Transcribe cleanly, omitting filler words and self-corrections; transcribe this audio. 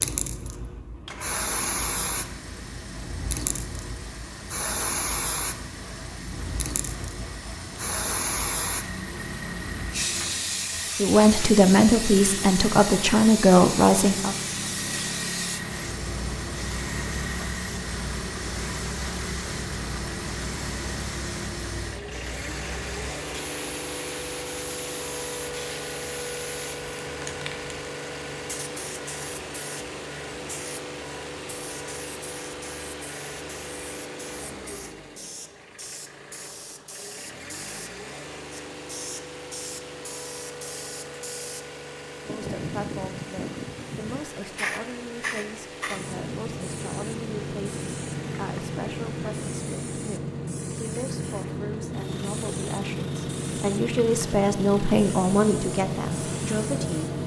He went to the mantelpiece and took up the China girl rising up. Platform the most extraordinary things from the most extraordinary places are a special presence with him. He lives for thrills and novel reactions, and usually spares no pain or money to get them. Joviality